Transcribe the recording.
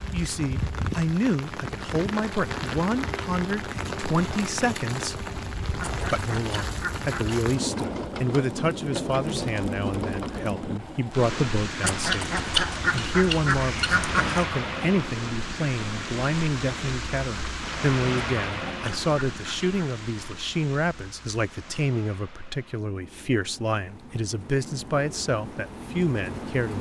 You see, I knew I could hold my breath 120 seconds, but no longer. At the wheel he stood, and with a touch of his father's hand now and then to help him, he brought the boat down safely. And here one marvels, how can anything be plain in a blinding, deafening cataract? Dimly again, I saw that the shooting of these Lachine Rapids is like the taming of a particularly fierce lion. It is a business by itself that few men care to